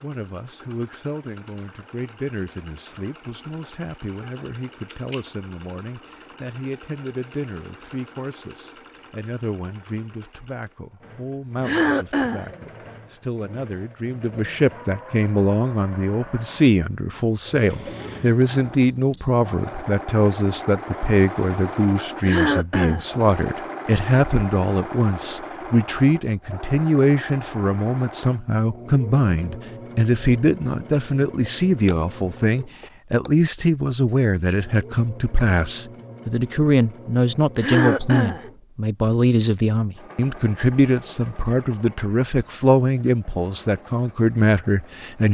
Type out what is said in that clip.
One of us, who excelled in going to great dinners in his sleep, was most happy whenever he could tell us in the morning that he attended a dinner of 3 courses. Another one dreamed of tobacco, whole mountains of tobacco. Still another dreamed of a ship that came along on the open sea under full sail. There is indeed no proverb that tells us that the pig or the goose dreams of being slaughtered. It happened all at once. Retreat and continuation for a moment somehow combined, and if he did not definitely see the awful thing, at least he was aware that it had come to pass. The Decurion knows not the general plan made by leaders of the army. Contributed some part of the terrific flowing impulse that conquered matter and